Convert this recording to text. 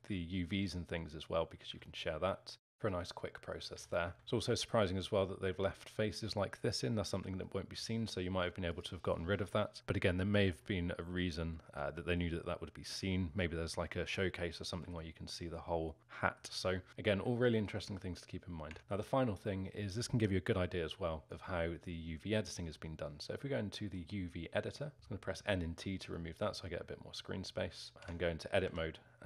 the UVs and things as well, because you can share that for a nice quick process there. It's also surprising as well that they've left faces like this in. That's something that won't be seen, so you might have been able to have gotten rid of that. But again, there may have been a reason that they knew that that would be seen. Maybe there's like a showcase or something where you can see the whole hat. So again, all really interesting things to keep in mind. Now the final thing is this can give you a good idea as well of how the UV editing has been done. So if we go into the UV editor, I'm going to press N and T to remove that so I get a bit more screen space, and go into edit mode.